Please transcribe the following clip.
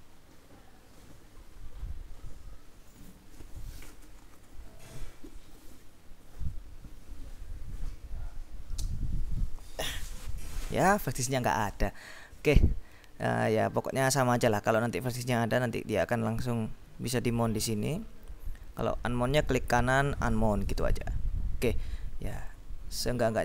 Ya, flashdisknya nggak ada. Oke, ya pokoknya sama aja lah. Kalau nanti flashdisknya ada, nanti dia akan langsung bisa dimount di sini. Kalau unmountnya klik kanan unmount gitu aja. Oke, ya seenggak-enggaknya